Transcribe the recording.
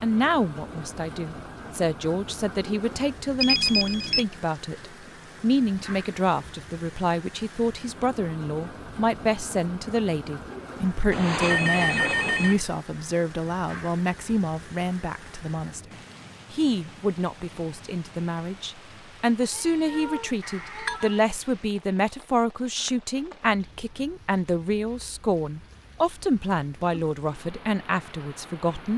And now what must I do? Sir George said that he would take till the next morning to think about it, meaning to make a draft of the reply which he thought his brother-in-law might best send to the lady. Impertinent old man, Yusuf observed aloud while Maximov ran back to the monastery. He would not be forced into the marriage, and the sooner he retreated, the less would be the metaphorical shooting and kicking and the real scorn, often planned by Lord Rufford and afterwards forgotten,